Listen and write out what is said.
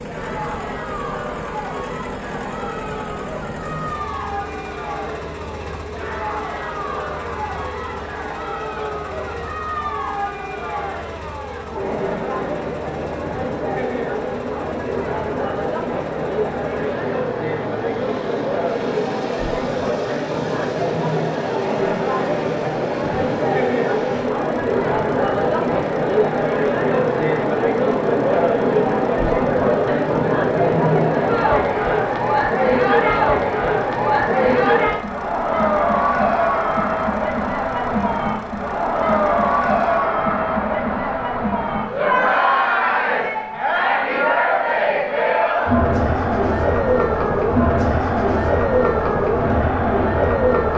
(no speech)